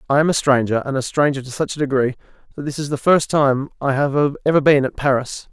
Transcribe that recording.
I am a stranger, and a stranger to such a degree that this is the first time I have ever been at Paris.